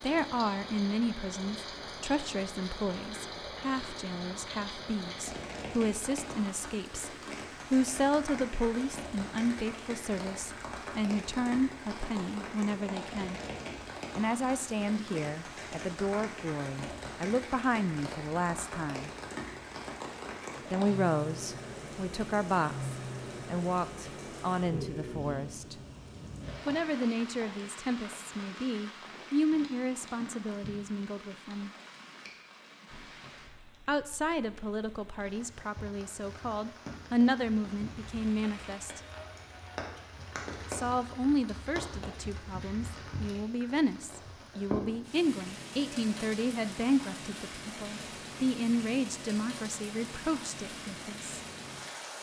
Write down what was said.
There are, in many prisons, treacherous employees, half-jailers, half-thieves, who assist in escapes, who sell to the police an unfaithful service, and who turn a penny whenever they can. And as I stand here, at the door of glory, I look behind me for the last time. Then we rose, we took our box, and walked on into the forest. Whatever the nature of these tempests may be, human irresponsibility is mingled with them. Outside of political parties, properly so called, another movement became manifest. Solve only the first of the two problems, you will be Venice. You will be England. 1830 had bankrupted the people. The enraged democracy reproached it with this.